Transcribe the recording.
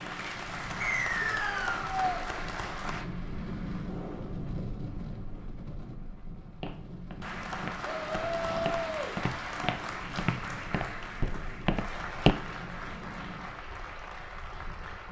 (no speech)